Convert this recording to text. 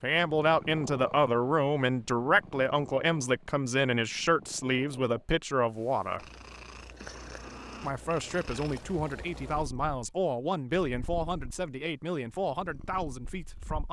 He ambled out into the other room, and directly Uncle Emslick comes in his shirt sleeves with a pitcher of water. My first trip is only 280,000 miles, or 1,478,400,000 feet from